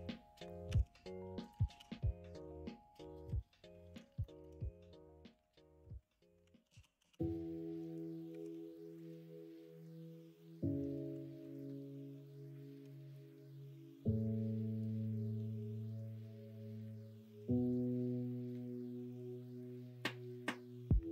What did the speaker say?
(no speech)